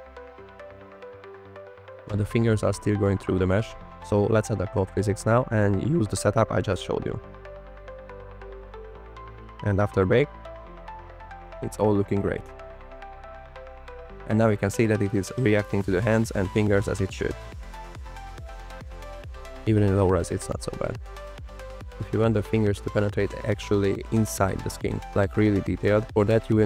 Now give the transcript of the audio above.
But the fingers are still going through the mesh. So let's add the cloth physics now and use the setup I just showed you. And after bake, it's all looking great. And now you can see that it is reacting to the hands and fingers as it should. Even in low res it's not so bad. If you want the fingers to penetrate actually inside the skin, like really detailed, for that you will